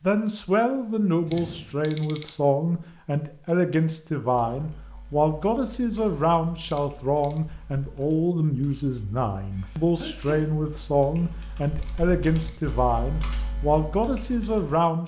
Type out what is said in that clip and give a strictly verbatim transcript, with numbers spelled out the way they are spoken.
Then swell the noble strain with song and elegance divine, While goddesses around shall throng, and all the Muses nine. Noble strain with song and elegance divine, While goddesses around